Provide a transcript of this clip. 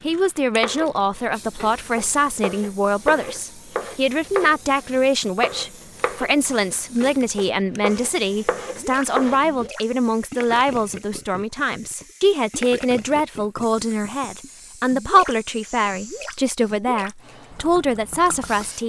He was the original author of the plot for assassinating the royal brothers. He had written that declaration which, for insolence, malignity and mendicity, stands unrivalled even amongst the libels of those stormy times. She had taken a dreadful cold in her head, and the poplar tree fairy, just over there, told her that sassafras tea